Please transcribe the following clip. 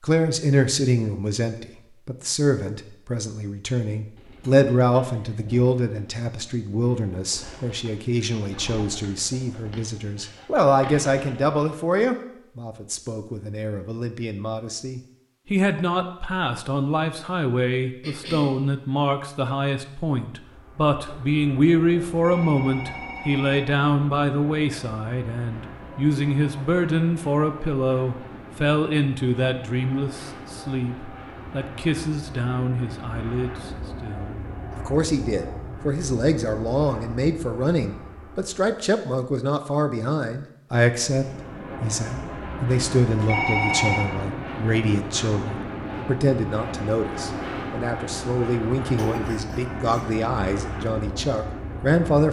Clarence's inner sitting room was empty, but the servant, presently returning, led Ralph into the gilded and tapestried wilderness where she occasionally chose to receive her visitors. "Well, I guess I can double it for you," Moffat spoke with an air of Olympian modesty. He had not passed on life's highway the stone that marks the highest point, but, being weary for a moment, he lay down by the wayside and, using his burden for a pillow, fell into that dreamless sleep that kisses down his eyelids still. Of course he did, for his legs are long and made for running, but Striped Chipmunk was not far behind. "I accept," he said, and they stood and looked at each other like radiant children, pretended not to notice, and after slowly winking one of his big goggly eyes at Johnny Chuck, Grandfather